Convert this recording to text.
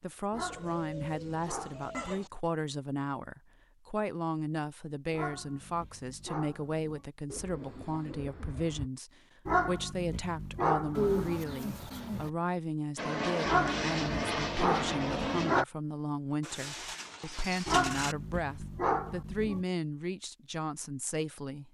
The frost rime had lasted about 3/4 of an hour, quite long enough for the bears and foxes to make away with a considerable quantity of provisions, which they attacked all the more greedily, arriving as they did when the animals were perishing with hunger from the long winter. Panting and out of breath, the 3 men reached Johnson safely.